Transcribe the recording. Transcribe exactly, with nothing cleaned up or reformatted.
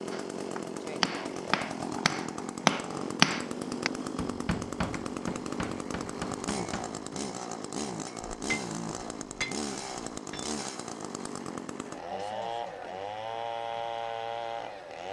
(no speech)